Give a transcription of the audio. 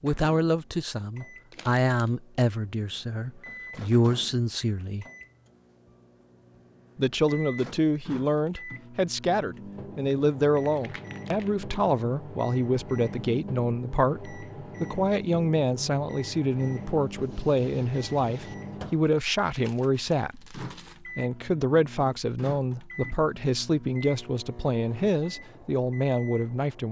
With our love to Sam, I am ever, dear sir, yours sincerely. The children of the two, he learned, had scattered, and they lived there alone. At Ruth Tolliver, while he whispered at the gate, known the part, the quiet young man silently seated in the porch would play in his life, he would have shot him where he sat. And could the Red Fox have known the part his sleeping guest was to play in his, the old man would have knifed him